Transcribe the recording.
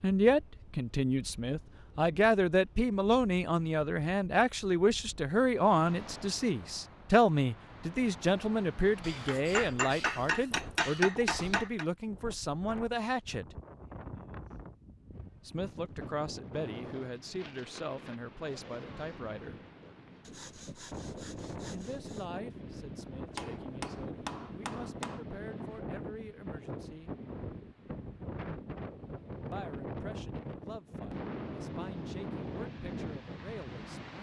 "And yet," continued Smith, "I gather that P. Maloney, on the other hand, actually wishes to hurry on its decease. Tell me, did these gentlemen appear to be gay and light-hearted, or did they seem to be looking for someone with a hatchet?" Smith looked across at Betty, who had seated herself in her place by the typewriter. "In this life," said Smith, shaking his head, "we must be prepared for every emergency. By our impression of a glove fight, a spine-shaking word picture of a railway spine,